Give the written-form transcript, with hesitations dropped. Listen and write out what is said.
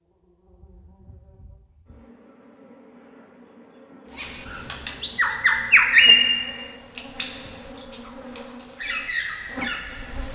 (no speech)